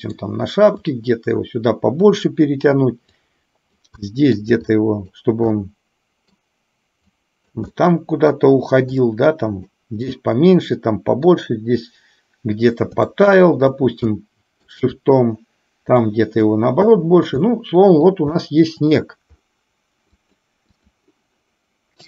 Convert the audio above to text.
Он там на шапке, где-то его сюда побольше перетянуть. Здесь где-то его, чтобы он там куда-то уходил, да, там здесь поменьше, там побольше, здесь где-то потаял, допустим, шрифтом, там где-то его наоборот больше. Ну, словом, вот у нас есть снег.